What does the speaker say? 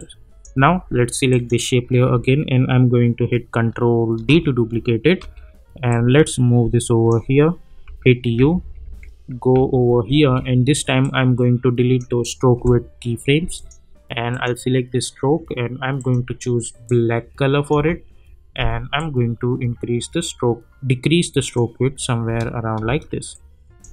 Now let's select the shape layer again, and I'm going to hit Ctrl D to duplicate it, and let's move this over here. Hit U, go over here, and this time I'm going to delete those stroke width keyframes, and I'll select this stroke and I'm going to choose black color for it, and decrease the stroke width somewhere around like this.